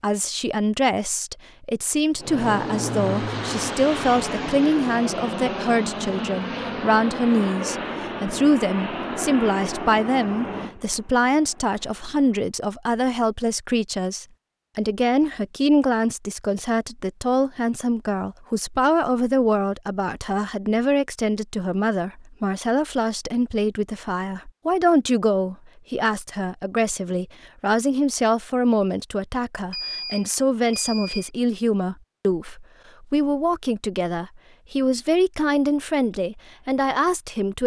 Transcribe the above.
As she undressed, it seemed to her as though she still felt the clinging hands of the herd children round her knees, and through them, symbolized by them, the suppliant touch of hundreds of other helpless creatures. And again her keen glance disconcerted the tall, handsome girl, whose power over the world about her had never extended to her mother. Marcella flushed and played with the fire. "Why don't you go?" he asked her aggressively, rousing himself for a moment to attack her, and so vent some of his ill humor. "Aloof. We were walking together. He was very kind and friendly, and I asked him to